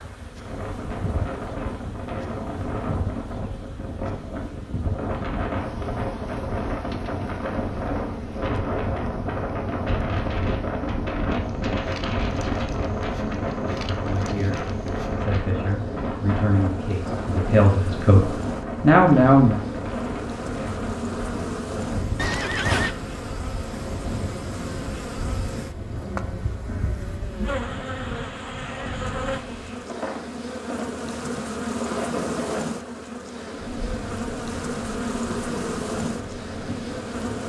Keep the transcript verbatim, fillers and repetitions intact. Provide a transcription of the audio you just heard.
Returning the case to the tails of his coat. Now, now, now.